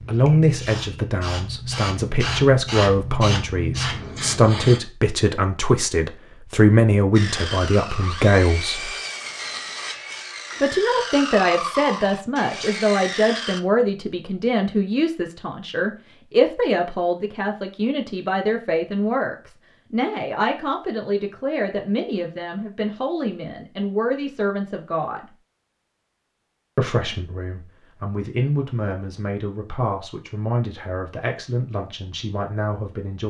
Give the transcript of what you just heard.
Along this edge of the downs stands a picturesque row of pine trees, stunted, bittered and twisted through many a winter by the upland gales. But do not think that I have said thus much, as though I judge them worthy to be condemned who use this tonsure, if they uphold the Catholic unity by their faith and works. Nay, I confidently declare that many of them have been holy men and worthy servants of God. Refreshment room, and with inward murmurs made a repast which reminded her of the excellent luncheon she might now have been enjoying.